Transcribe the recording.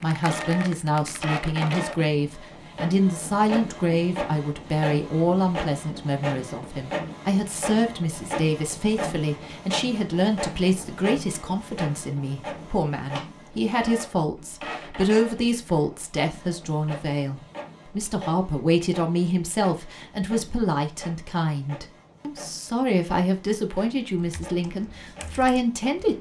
My husband is now sleeping in his grave, and in the silent grave I would bury all unpleasant memories of him. I had served Mrs. Davis faithfully, and she had learned to place the greatest confidence in me. Poor man, he had his faults, but over these faults death has drawn a veil. Mr. Harper waited on me himself, and was polite and kind. "I'm sorry if I have disappointed you, Mrs. Lincoln, for I intended